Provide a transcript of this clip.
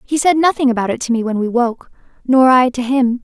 He said nothing about it to me when we woke, nor I to him.